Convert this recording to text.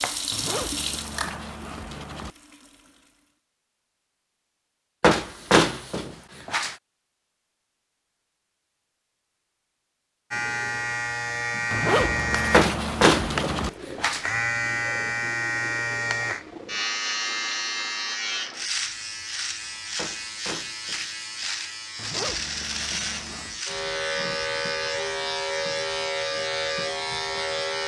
(no speech)